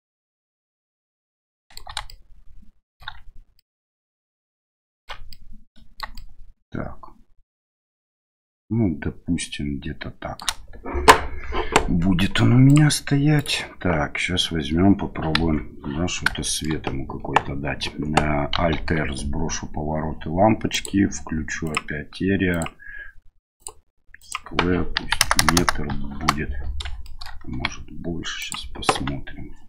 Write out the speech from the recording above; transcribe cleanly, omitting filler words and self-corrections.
Так. Ну, допустим, где-то так. Будет он у меня стоять. Так, сейчас возьмем, попробуем, да, что-то свет ему какой-то дать. Alt-R, сброшу повороты лампочки, включу опять area. Square, пусть метр будет. Может больше, сейчас посмотрим.